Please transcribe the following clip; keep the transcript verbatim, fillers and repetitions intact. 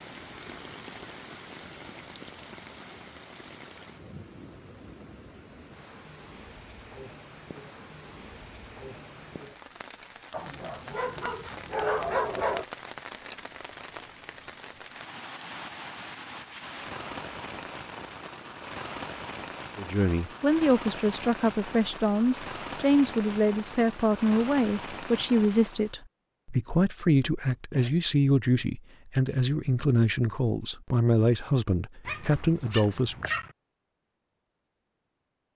Journey. When the orchestra struck up a fresh dance, James would have led his fair partner away, but she resisted. Be quite free to act as you see your duty, and as your inclination calls, by my late husband, Captain Adolphus.